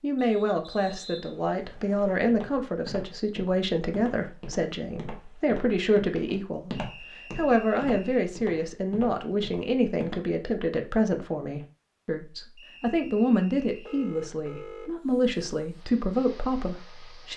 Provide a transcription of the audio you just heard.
"You may well class the delight, the honor, and the comfort of such a situation together," said Jane. "They are pretty sure to be equal. However, I am very serious in not wishing anything to be attempted at present for me. I think the woman did it heedlessly, not maliciously, to provoke Papa.